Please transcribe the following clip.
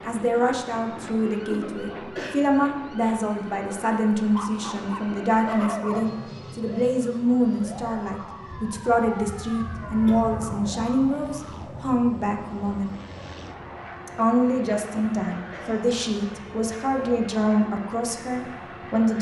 as they rushed out through the gateway. Philemon, dazzled by the sudden transition from the darkness within to the blaze of moon and starlight, which flooded the street and walls and shining roofs, hung back a moment. Only just in time, for the sheet was hardly drawn across her when the